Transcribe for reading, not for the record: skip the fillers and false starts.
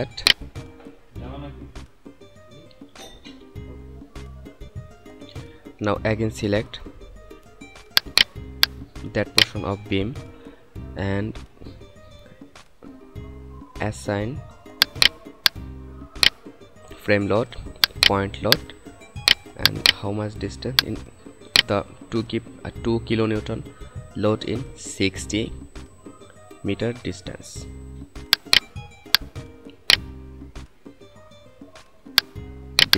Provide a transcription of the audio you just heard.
Now again select that portion of beam and assign frame load, point load, and how much distance in the to keep a 2 kilonewton load in 60 meter distance.